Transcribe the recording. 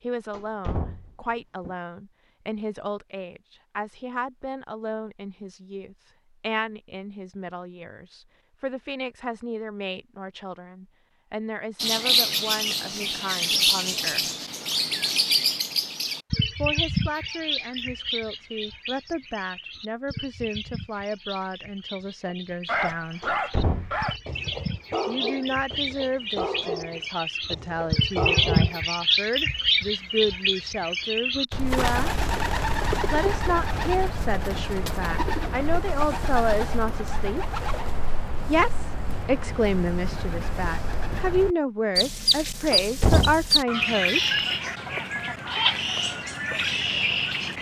He was alone, quite alone, in his old age, as he had been alone in his youth and in his middle years. For the phoenix has neither mate nor children, and there is never but one of his kind upon the earth. For his flattery and his cruelty, let the bat never presume to fly abroad until the sun goes down. You do not deserve this generous hospitality which I have offered, this goodly shelter which you ask. Let us not care, said the shrewd bat. I know the old fellow is not asleep. Yes, exclaimed the mischievous bat. Have you no words of praise for our kind host?